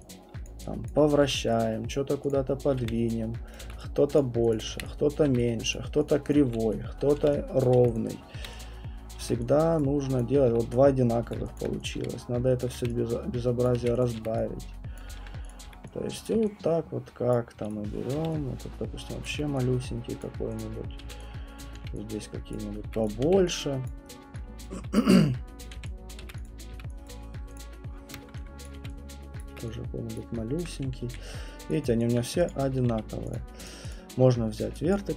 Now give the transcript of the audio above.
там, повращаем, что-то куда-то подвинем, кто-то больше, кто-то меньше, кто-то кривой, кто-то ровный. Всегда нужно делать, вот два одинаковых получилось, надо это все безобразие разбавить. То есть вот так вот как-то мы берем, вот, допустим, вообще малюсенький какой-нибудь, здесь какие-нибудь побольше. Тоже какой-нибудь малюсенький. Видите, они у меня все одинаковые. Можно взять вертекс.